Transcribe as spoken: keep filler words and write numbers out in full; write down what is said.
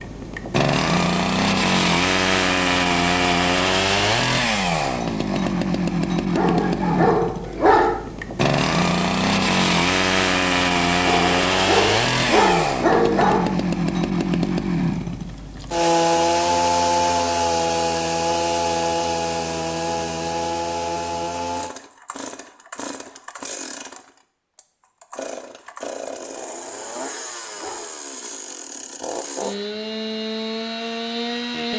Mm.